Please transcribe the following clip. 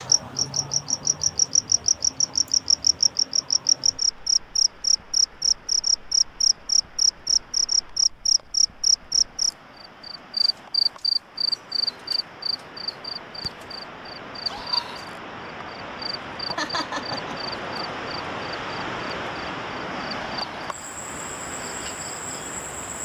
(no speech)